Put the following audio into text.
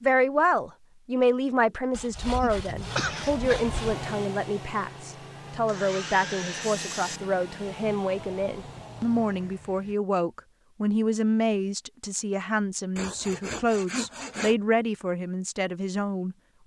Very well. You may leave my premises tomorrow then. Hold your insolent tongue and let me pass. Tulliver was backing his horse across the road to him waken in. The morning before he awoke, when he was amazed to see a handsome new suit of clothes laid ready for him instead of his own,